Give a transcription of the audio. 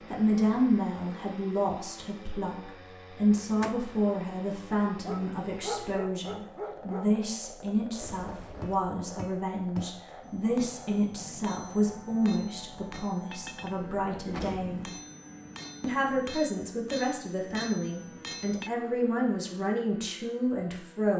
that Madame Mel had lost her pluck and saw before her the phantom of exposure. This in itself was a revenge. This in itself was almost the promise of a brighter day. And have her presence with the rest of the family, and everyone was running to and fro